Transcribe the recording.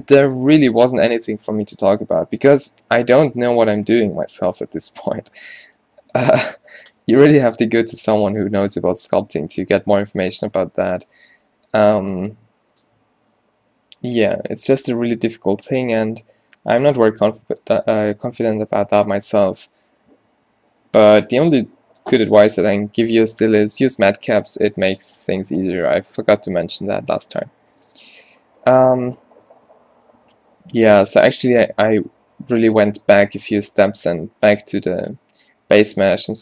there really wasn't anything for me to talk about, because I don't know what I'm doing myself at this point. You really have to go to someone who knows about sculpting to get more information about that. Yeah, it's just a really difficult thing, and I'm not very confident about that myself. But the only good advice that I can give you still is use matcaps. It makes things easier. I forgot to mention that last time. Yeah, so actually I really went back a few steps and back to the base mesh and